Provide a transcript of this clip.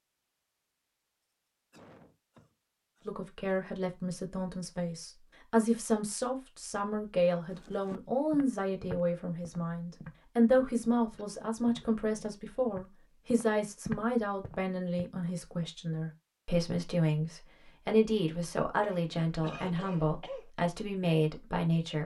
A look of care had left Mr. Thornton's face, as if some soft summer gale had blown all anxiety away from his mind, and though his mouth was as much compressed as before, his eyes smiled out benignly on his questioner. His misdoings, and indeed was so utterly gentle and humble as to be made by nature